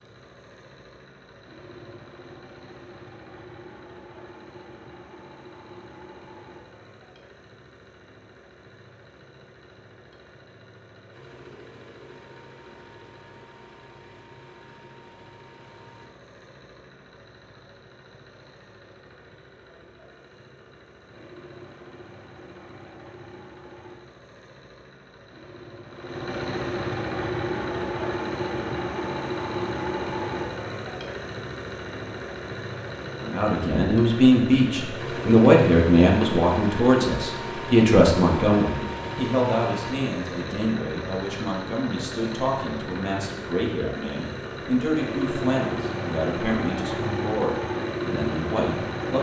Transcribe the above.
Out again, and it was being beached, and the white-haired man was walking towards us. He addressed Montgomery. He held out his hand to the gangway, by which Montgomery stood talking to a massive gray-haired man in dirty blue flannels, who had apparently just been bored. The men in white